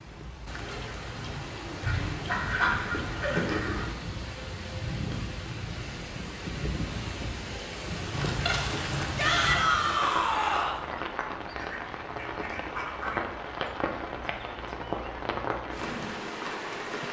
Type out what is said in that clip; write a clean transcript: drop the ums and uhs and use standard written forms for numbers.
(no speech)